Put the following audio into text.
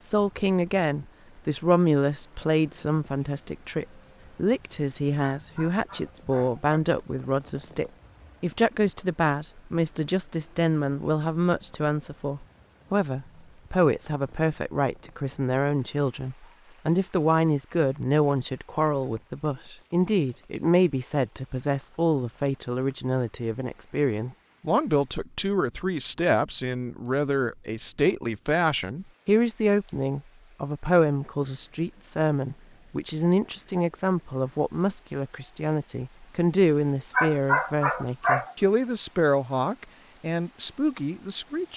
Soul King again, this Romulus played some fantastic tricks. Lictors he had, who hatchets bore, bound up with rods of stick. If Jack goes to the bad, Mr. Justice Denman will have much to answer for. However, poets have a perfect right to christen their own children, and if the wine is good, no one should quarrel with the bush. Indeed, it may be said to possess all the fatal originality of inexperience. Longbill took 2 or 3 steps in rather a stately fashion. Here is the opening of a poem called A Street Sermon, which is an interesting example of what muscular Christianity can do in the sphere of verse making. Killy the sparrowhawk and Spooky the screech